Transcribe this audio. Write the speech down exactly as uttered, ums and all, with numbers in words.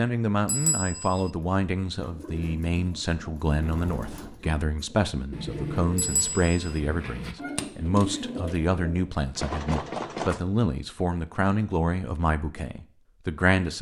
Ascending the mountain, I followed the windings of the main central glen on the north, gathering specimens of the cones and sprays of the evergreens, and most of the other new plants I had met. But the lilies formed the crowning glory of my bouquet. The grand